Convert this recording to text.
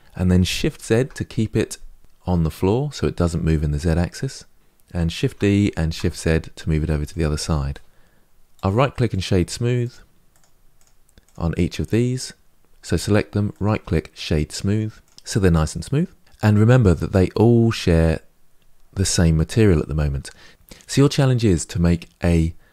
and then Shift Z to keep it on the floor so it doesn't move in the Z axis, and Shift D and Shift Z to move it over to the other side. I'll right click and shade smooth on each of these. So select them, right click, shade smooth, so they're nice and smooth. And remember that they all share the same material at the moment. So your challenge is to make a